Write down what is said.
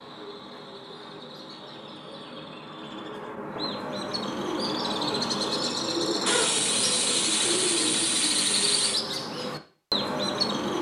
(no speech)